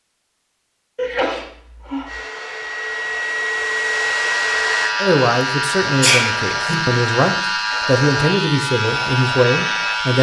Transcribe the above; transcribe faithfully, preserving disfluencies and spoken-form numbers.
Otherwise, it certainly had been the case, and was right, that he intended to be civil in his way, and that